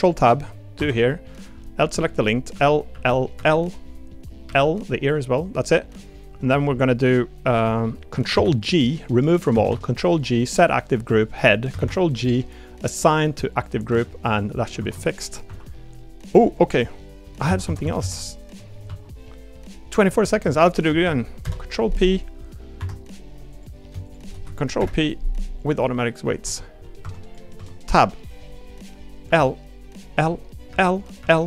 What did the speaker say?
Control tab to here. L select the linked. L the ear as well. That's it. And then we're going to do Control G, remove from all. Control G, set active group head. Control G, assign to active group, and that should be fixed. Oh, okay. I had something else. 24 seconds. I'll have to do it again. Control P with automatic weights. Tab. L.